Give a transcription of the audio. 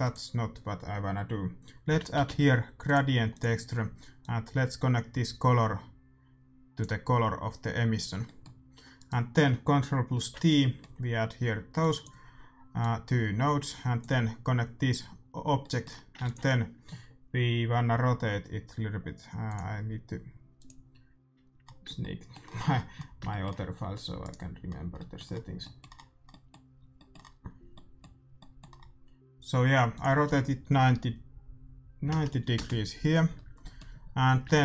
that's not what I wanna do. Let's add here gradient texture and let's connect this color to the color of the emission. And then Ctrl+T, we add here those 2 nodes and then connect this object and then we wanna rotate it a little bit. I need to sneak my other file so I can remember the settings. So yeah, I rotate it 90 degrees here and then